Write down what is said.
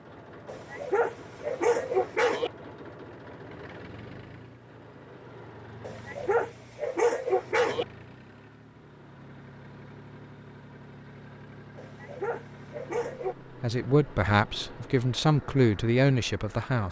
as it would, perhaps, have given some clue to the ownership of the house.